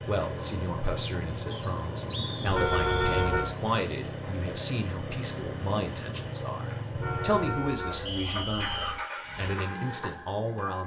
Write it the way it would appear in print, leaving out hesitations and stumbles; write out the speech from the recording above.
Well, Signor Pastrini, said Franz, now that my companion is quieted, and you have seen how peaceful my intentions are, tell me who is this Luigi Vampa? And in an instant all were on